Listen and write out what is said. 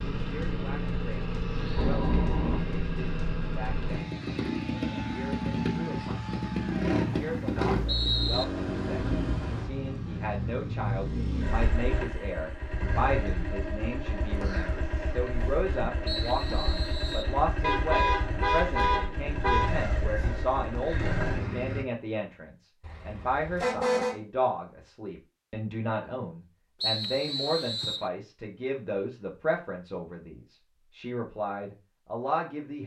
No child might make his heir, by whom his name should be remembered. So he rose up and walked on, but lost his way, and presently came to a tent where he saw an old woman standing at the entrance, and by her side a dog asleep, and do not own, and they more than suffice to give those the preference over these. She replied, Allah give thee